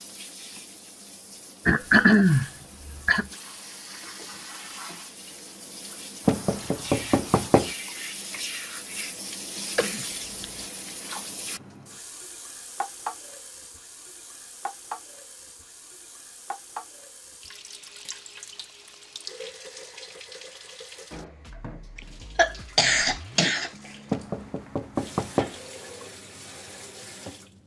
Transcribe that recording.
(no speech)